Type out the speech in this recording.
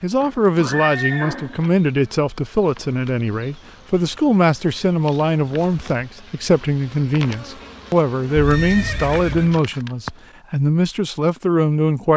His offer of his lodging must have commended itself to Phillotson at any rate, for the schoolmaster sent him a line of warm thanks, accepting the convenience. However, they remained stolid and motionless, and the mistress left the room to inquire